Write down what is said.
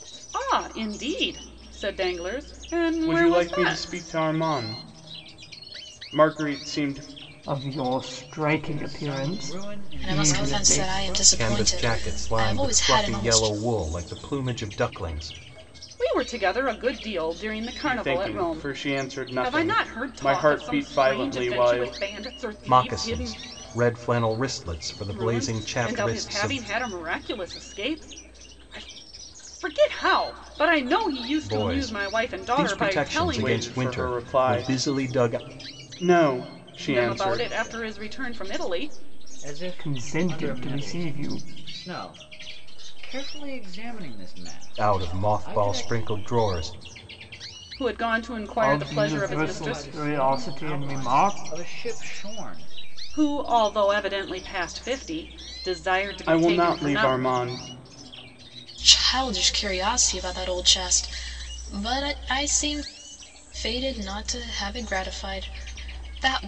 Ah, indeed, said Danglars. And would you like me to speak to Armand? Marguerite seemed... Of your striking appearance. And I must confess that I am disappointed. Canvas jackets lined with fluffy yellow wool like the plumage of ducklings. We were together a good deal during the carnival at Rome. For she answered nothing. Have I not heard talk My heart beat violently while... Moccasins, red flannel wristlets for the blazing chapped wrists of... And of his having had a miraculous escape? I forget how, but I know he used to amuse my wife and daughter by telling me... These protections against winter were busily dug up. No, she answered. About it after his return from Italy. As if consented to receive you. No. Carefully examining this map. Out of mothball sprinkled drawers. Who had gone to inquire the pleasure of his mistress. Curiosity and remark. Of a ship shorn. Who, although evidently past 50, desired to be taken. I will not leave Armand. Childish curiosity about that old chest, but I seem fated not to have it gratified. That